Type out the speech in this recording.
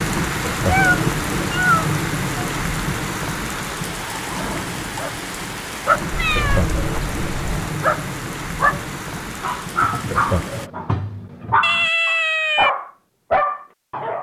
(no speech)